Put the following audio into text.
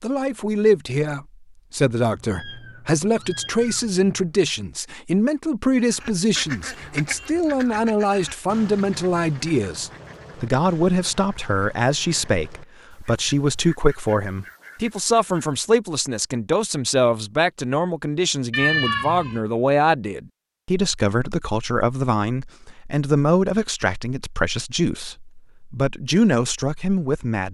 "The life we lived here," said the doctor, "has left its traces in traditions, in mental predispositions, in still unanalyzed fundamental ideas." The god would have stopped her as she spake, but she was too quick for him. "People suffering from sleeplessness can dose themselves back to normal conditions again with Wagner the way I did." He discovered the culture of the vine and the mode of extracting its precious juice. But Juno struck him with madness.